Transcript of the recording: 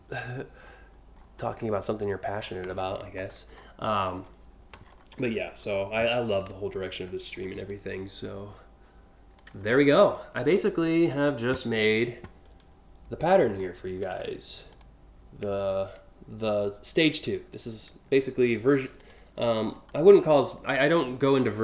talking about something you're passionate about, I guess. But yeah, so I love the whole direction of this stream and everything. So there we go. I basically have just made the pattern here for you guys. The stage 2. This is basically version. I wouldn't call. I don't go into